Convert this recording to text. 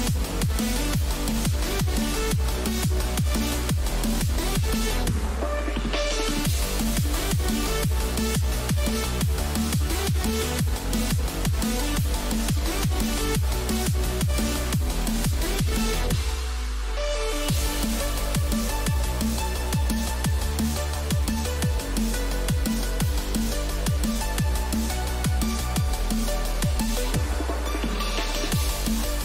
(no speech)